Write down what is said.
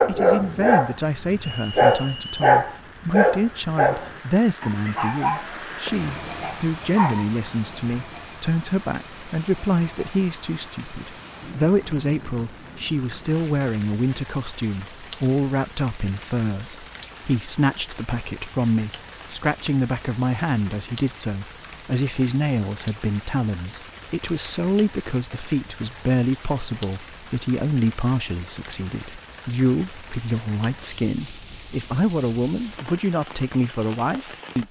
It is in vain that I say to her from time to time, "My dear child, there's the man for you." She, who generally listens to me, turns her back and replies that he is too stupid. Though it was April, she was still wearing a winter costume, all wrapped up in furs. He snatched the packet from me, scratching the back of my hand as he did so, as if his nails had been talons. It was solely because the feat was barely possible that he only partially succeeded. "You, with your white skin. If I were a woman, would you not take me for a wife?"